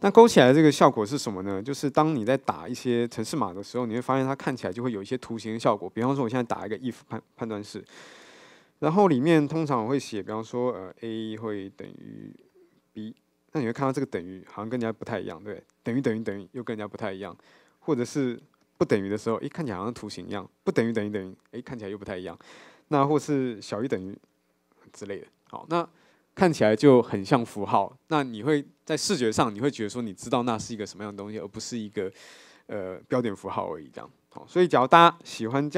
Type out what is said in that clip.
那勾起来的这个效果是什么呢？就是当你在打一些程式码的时候，你会发现它看起来就会有一些图形的效果。比方说，我现在打一个 if 判断式，然后里面通常我会写，比方说a 会等于 b， 那你会看到这个等于好像跟人家不太一样，对，等于又跟人家不太一样，或者是不等于的时候，看起来好像图形一样，不等于等于，看起来又不太一样。那或是小于等于之类的，好，那看起来就很像符号。那你会在视觉上，你会觉得说你知道那是一个什么样的东西，而不是一个标点符号而已，这样。好，所以假如大家喜欢这样。